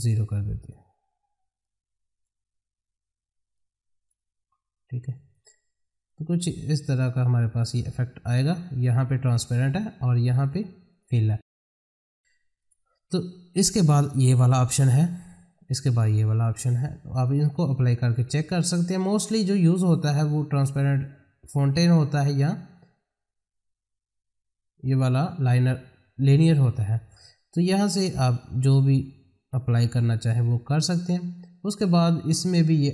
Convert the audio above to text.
0 कर देते हैं, ठीक है। तो कुछ इस तरह का हमारे पास ये इफेक्ट आएगा। यहाँ पे ट्रांसपेरेंट है और यहाँ पे फिल है। तो इसके बाद ये वाला ऑप्शन है, इसके बाद ये वाला ऑप्शन है। तो आप इनको अप्लाई करके चेक कर सकते हैं। मोस्टली जो यूज़ होता है वो ट्रांसपेरेंट फाउंटेन होता है या ये वाला लाइनर लीनियर होता है। तो यहाँ से आप जो भी अप्लाई करना चाहें वो कर सकते हैं। उसके बाद इसमें भी ये